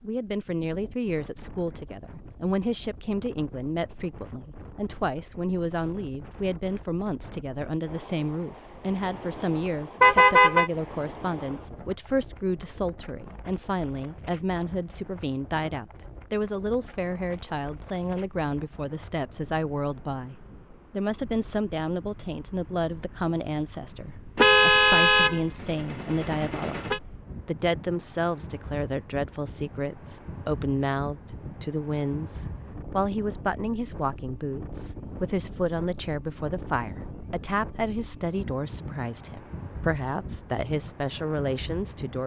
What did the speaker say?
We had been for nearly 3 years at school together, and when his ship came to England, met frequently. And twice, when he was on leave, we had been for months together under the same roof, and had for some years kept up a regular correspondence, which first grew desultory, and finally, as manhood supervened, died out. There was a little fair-haired child playing on the ground before the steps as I whirled by. There must have been some damnable taint in the blood of the common ancestor, a spice of the insane and the diabolical. The dead themselves declare their dreadful secrets, open-mouthed, to the winds. While he was buttoning his walking boots, with his foot on the chair before the fire, a tap at his study door surprised him. Perhaps that his special relations to door